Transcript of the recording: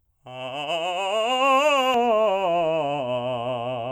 (no speech)